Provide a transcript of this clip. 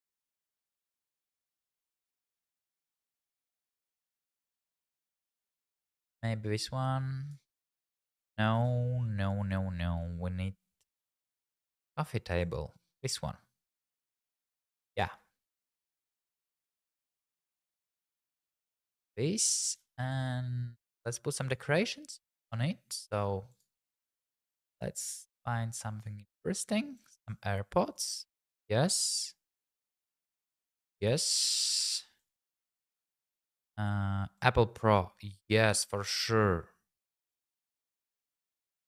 Maybe this one. No. We need coffee table. This one. Yeah. This, and let's put some decorations on it. So let's find something interesting. Some AirPods. Yes. Apple Pro. Yes, for sure.